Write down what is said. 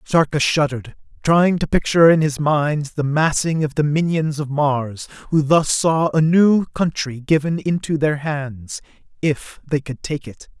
Sarka shuddered, trying to picture in his mind the massing of the minions of Mars, who thus saw a new country given into their hands, if they could take it.